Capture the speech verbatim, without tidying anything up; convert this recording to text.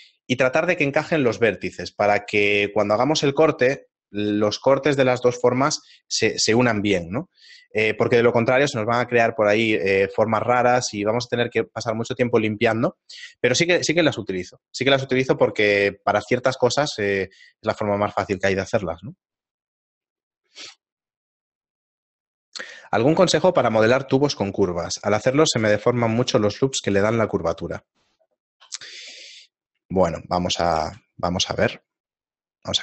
y tratar de que encajen los vértices para que cuando hagamos el corte, los cortes de las dos formas se, se unan bien, ¿no? Eh, porque de lo contrario se nos van a crear por ahí eh, formas raras y vamos a tener que pasar mucho tiempo limpiando, pero sí que, sí que las utilizo. Sí que las utilizo porque para ciertas cosas eh, es la forma más fácil que hay de hacerlas, ¿no? ¿Algún consejo para modelar tubos con curvas? Al hacerlo se me deforman mucho los loops que le dan la curvatura. Bueno, vamos a, vamos a ver.